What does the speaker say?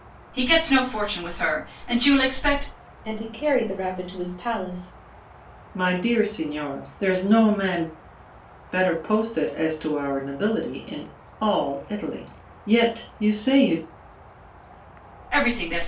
He gets no fortune with her, and she will expect... And he carried the rabbit to his palace. My dear Signor, there is no man better posted as to our nobility in all Italy. Yet you say you... Everything that